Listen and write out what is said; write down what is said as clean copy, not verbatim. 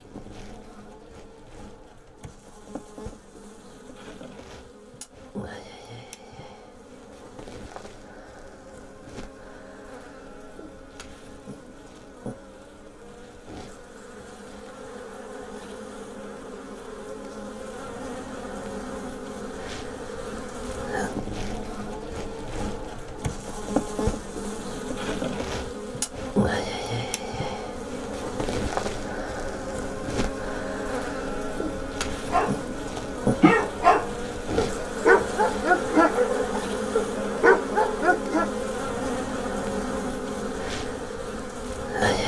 (no speech)